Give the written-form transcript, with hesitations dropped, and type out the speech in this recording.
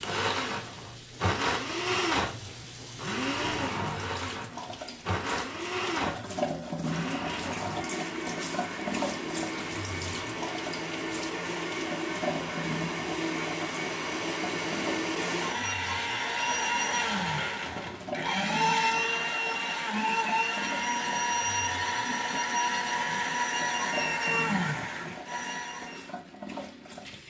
(no speech)